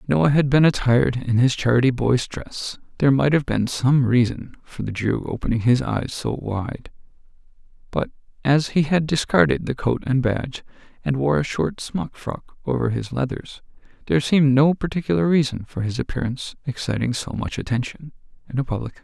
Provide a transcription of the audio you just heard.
Noah had been attired in his charity boy's dress. There might have been some reason for the Jew opening his eyes so wide. But as he had discarded the coat and badge, and wore a short smock frock over his leathers, there seemed no particular reason for his appearance exciting so much attention in a public